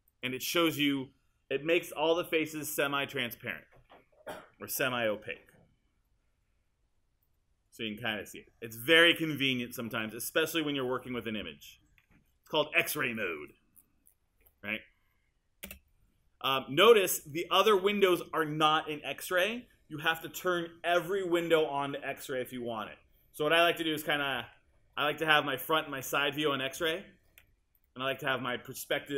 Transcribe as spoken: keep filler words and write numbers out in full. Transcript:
And it shows you, it makes all the faces semi-transparent or semi-opaque. So you can kind of see it. It's very convenient sometimes, especially when you're working with an image. It's called X-ray mode, right? Um, notice the other windows are not in X-ray. You have to turn every window on to X-ray if you want it. So what I like to do is kind of, I like to have my front and my side view on X-ray, and I like to have my perspective